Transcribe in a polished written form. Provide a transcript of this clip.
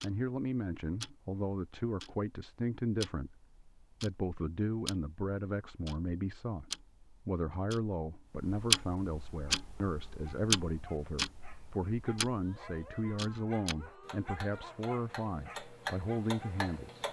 And here let me mention, although the two are quite distinct and different, that both the dew and the bread of Exmoor may be sought, whether high or low, but never found elsewhere. Nursed, as everybody told her, for he could run, say, 2 yards alone, and perhaps 4 or 5, by holding to handles.